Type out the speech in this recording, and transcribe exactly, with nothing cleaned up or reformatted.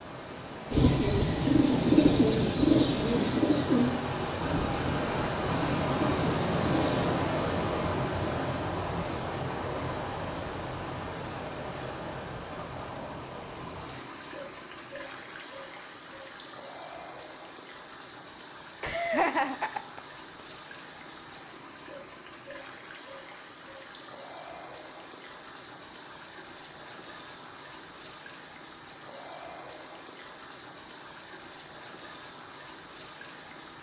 (no speech)